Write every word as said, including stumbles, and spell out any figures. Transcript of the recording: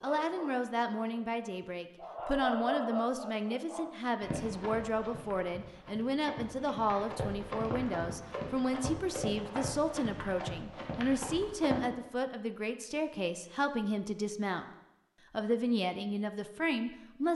Aladdin rose that morning by daybreak, put on one of the most magnificent habits his wardrobe afforded, and went up into the hall of twenty-four windows, from whence he perceived the Sultan approaching, and received him at the foot of the great staircase, helping him to dismount. Of the vignetting and of the frame